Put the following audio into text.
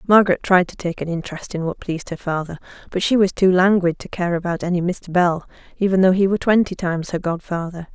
Margaret tried to take an interest in what pleased her father, but she was too languid to care about any Mr. Bell, even though he were 20 times her godfather.